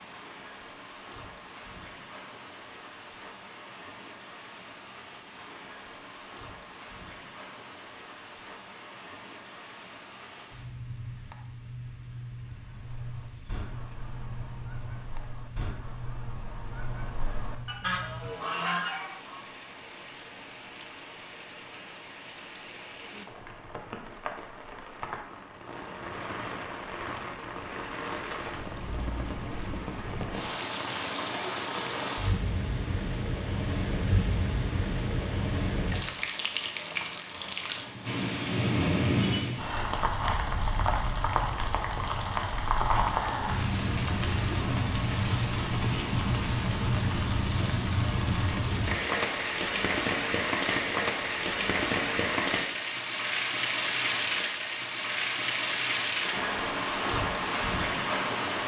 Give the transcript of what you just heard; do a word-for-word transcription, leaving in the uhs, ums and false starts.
(no speech)